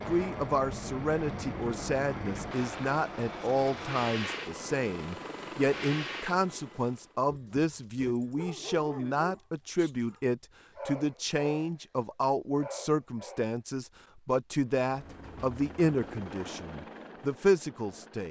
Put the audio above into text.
degree of our serenity or sadness is not at all times the same, yet in consequence of this view we shall not attribute it to the change of outward circumstances, but to that of the inner condition, the physical state.